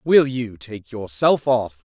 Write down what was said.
Will you take yourself off?